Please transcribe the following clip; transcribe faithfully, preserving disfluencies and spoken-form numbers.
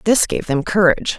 This gave them courage.